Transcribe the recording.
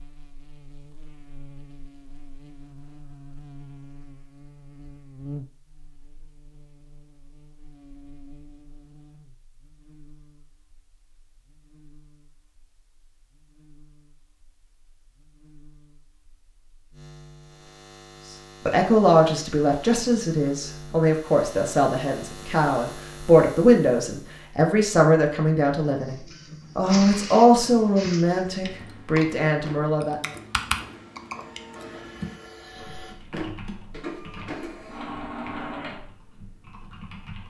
But Echo Lodge is to be left just as it is, only of course they'll sell the hens and the cow and board up the windows, and every summer they're coming down to live in it. Oh, it's all so romantic, breathed Anne to Marilla that...